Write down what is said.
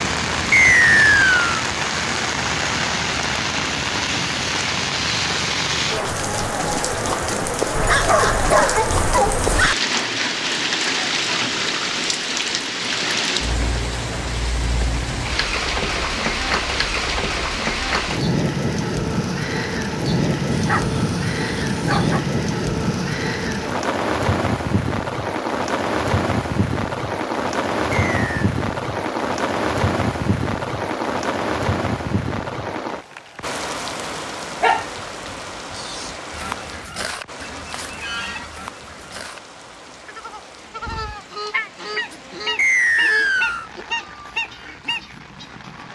(no speech)